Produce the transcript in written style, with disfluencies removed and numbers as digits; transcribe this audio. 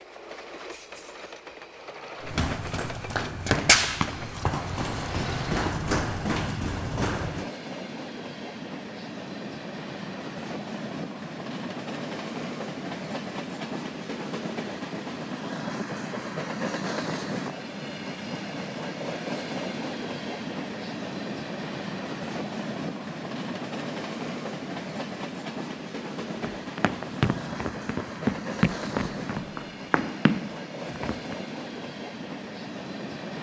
(no speech)